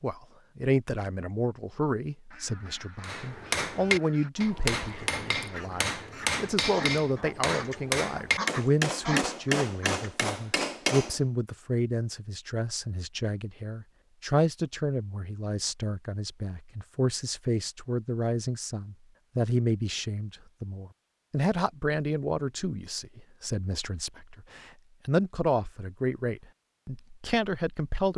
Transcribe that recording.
"Well, it ain't that I'm in a mortal hurry," said Mr. Bobbin. "Only when you do pay people for looking alive, it's as well to know that they are looking alive." The wind sweeps jeeringly over father, whips him with the frayed ends of his dress and his jagged hair, tries to turn him where he lies stark on his back, and force his face toward the rising sun, that he may be shamed the more. "And had hot brandy and water too, you see," said Mr. Inspector, "and then cut off at a great rate. Candor had compelled